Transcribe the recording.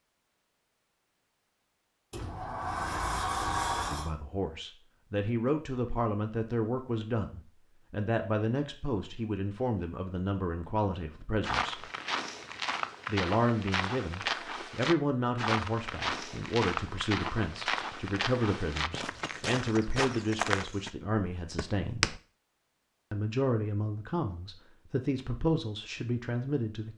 by the horse, that he wrote to the Parliament that their work was done, and that by the next post he would inform them of the number and quality of the prisoners. The alarm being given, everyone mounted on horseback in order to pursue the prince, to recover the prisoners, and to repair the disgrace which the army had sustained. A majority among the Commons that these proposals should be transmitted to the